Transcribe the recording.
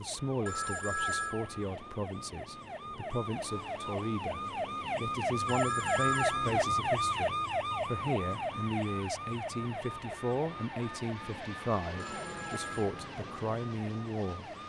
The smallest of Russia's 40-odd provinces, the province of Taurida, yet it is one of the famous places of history, for here, in the years 1854 and 1855, was fought the Crimean War.